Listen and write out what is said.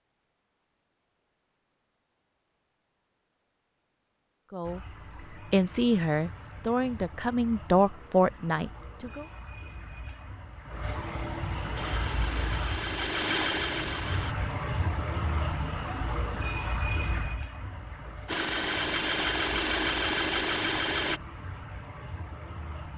Go and see her during the coming dark fortnight to go.